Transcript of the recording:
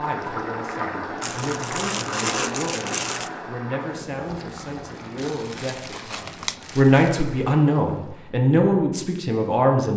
fight for one second, and it would have if it were, where never sounds or sights of war or death would come, where nights would be unknown, and no one would speak to him of arms and